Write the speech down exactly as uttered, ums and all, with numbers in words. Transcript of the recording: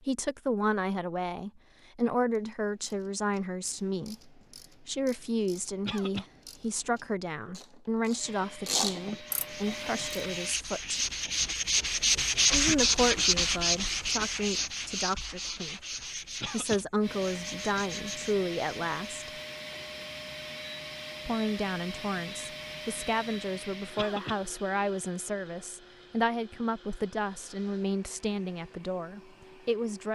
He took the one I had away and ordered her to resign hers to me. She refused, and he, he struck her down and wrenched it off the tune and crushed it with his foot. He's in the court, he replied, talking to Doctor King. He says Uncle is dying, truly, at last. Pouring down in torrents, the scavengers were before the house where I was in service, and I had come up with the dust and remained standing at the door. It was dreadful.